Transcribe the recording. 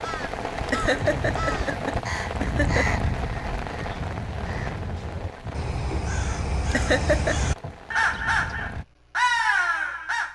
(no speech)